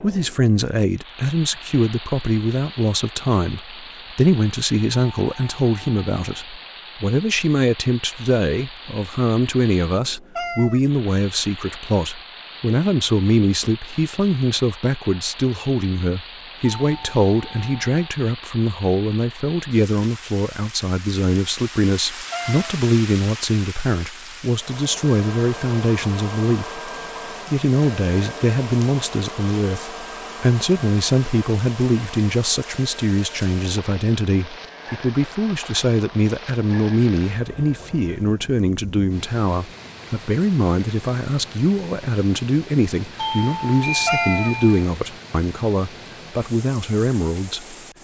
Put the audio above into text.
With his friend's aid, Adam secured the property without loss of time. Then he went to see his uncle and told him about it. Whatever she may attempt today of harm to any of us will be in the way of secret plot. When Adam saw Mimi slip, he flung himself backwards, still holding her. His weight told, and he dragged her up from the hole, and they fell together on the floor outside the zone of slipperiness. Not to believe in what seemed apparent was to destroy the very foundations of belief. Yet in old days there had been monsters on the earth, and certainly some people had believed in just such mysterious changes of identity. It would be foolish to say that neither Adam nor Mimi had any fear in returning to Doom Tower. But bear in mind that if I ask you or Adam to do anything, do not lose a second in the doing of it. I'm Collar, but without her emeralds.